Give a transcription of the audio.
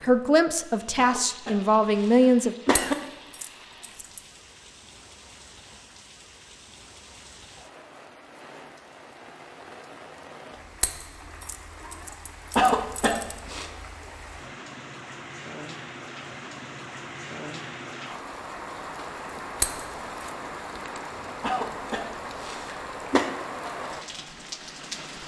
Her glimpse of tasks involving millions of